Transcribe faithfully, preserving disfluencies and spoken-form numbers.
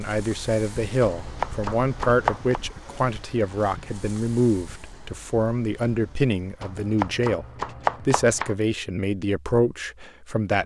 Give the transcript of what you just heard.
on either side of the hill, from one part of which a quantity of rock had been removed to form the underpinning of the new jail. This excavation made the approach from that